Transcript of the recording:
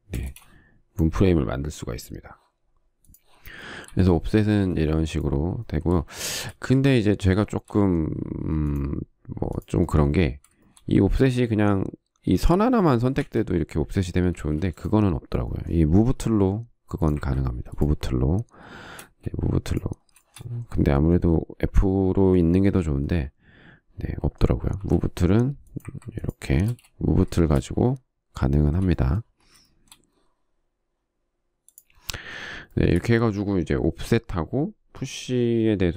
문 프레임을 만들 수가 있습니다. 그래서 옵셋은 이런 식으로 되고요. 근데 이제 제가 조금 좀 그런 게, 이 옵셋이 그냥 이 선 하나만 선택돼도 이렇게 옵셋이 되면 좋은데 그거는 없더라고요. 이 무브 툴로 그건 가능합니다. 무브 툴로. 무브 툴로. 근데 아무래도 F로 있는 게 더 좋은데 없더라고요. 무브 툴은 이렇게 무브 툴 가지고 가능은 합니다. 이렇게 해가지고 이제 옵셋하고 푸시에 대해서